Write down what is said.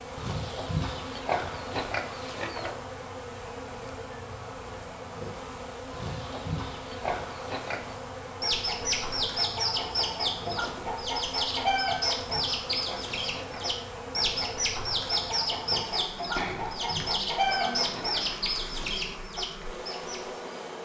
(no speech)